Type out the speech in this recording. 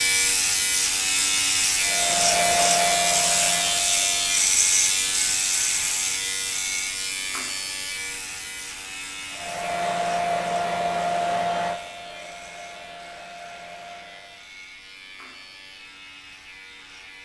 (no speech)